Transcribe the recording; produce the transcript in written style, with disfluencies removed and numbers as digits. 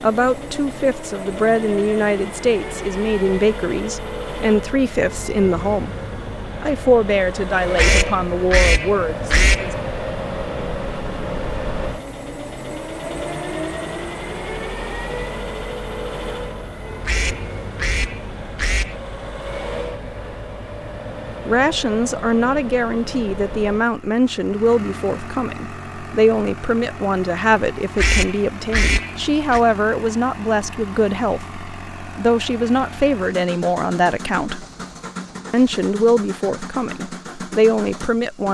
About 2/5 of the bread in the United States is made in bakeries, and 3/5 in the home. I forbear to dilate upon the war of words. Rations are not a guarantee that the amount mentioned will be forthcoming. They only permit one to have it if it can be obtained. She, however, was not blessed with good health, though she was not favored any more on that account. Mentioned will be forthcoming. They only permit one